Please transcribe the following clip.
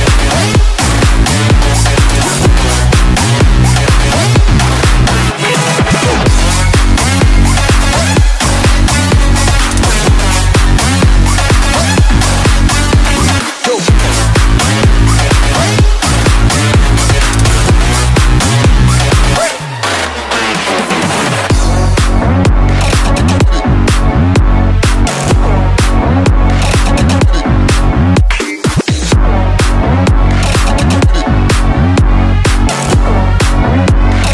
(no speech)